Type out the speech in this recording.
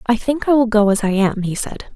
"I think I will go as I am," he said.